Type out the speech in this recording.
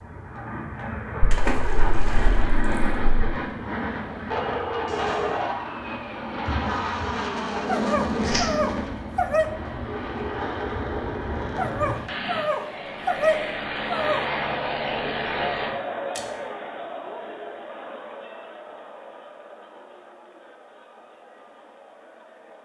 (no speech)